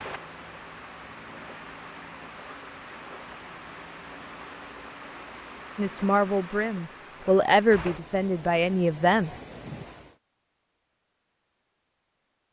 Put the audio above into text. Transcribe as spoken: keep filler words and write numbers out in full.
And its marble brim will ever be defended by any of them.